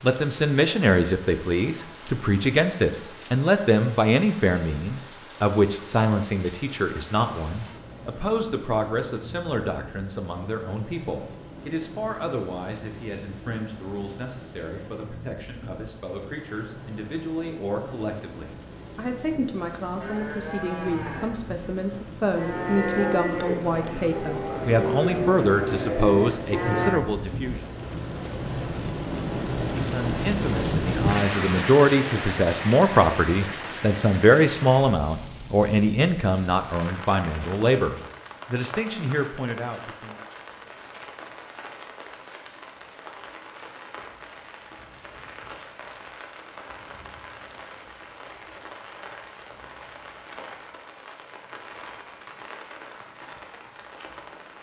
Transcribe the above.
Let them send missionaries, if they please, to preach against it, and let them, by any fair means, of which silencing the teacher is not one, oppose the progress of similar doctrines among their own people. It is far otherwise if he has infringed the rules necessary for the protection of his fellow creatures, individually or collectively. I had taken to my class on the preceding week some specimens of ferns neatly gummed on white paper. We have only further to suppose a considerable diffusion. Infamous in the eyes of the majority to possess more property than some very small amount, or any income not earned by manual labor. The distinction here pointed out between